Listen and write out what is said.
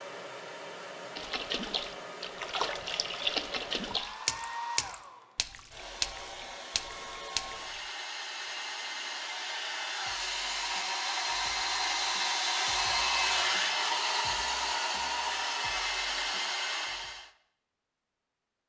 (no speech)